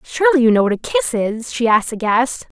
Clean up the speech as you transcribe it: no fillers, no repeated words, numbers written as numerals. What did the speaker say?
"Surely you know what a kiss is?" she asked aghast.